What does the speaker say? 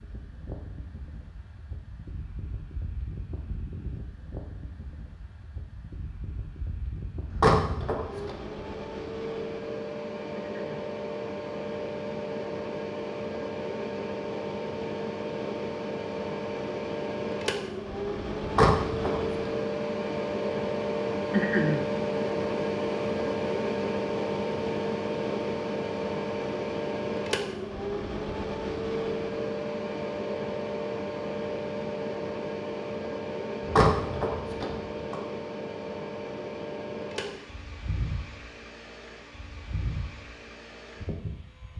(no speech)